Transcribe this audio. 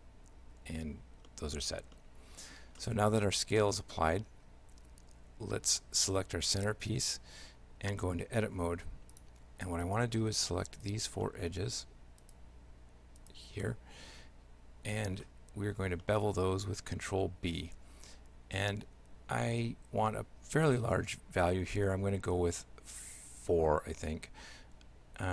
and those are set. So now that our scale is applied, let's select our center piece and go into edit mode. And what I want to do is select these 4 edges here, and we're going to bevel those with Control B. And I want a fairly large value here. I'm going to go with 4, I think.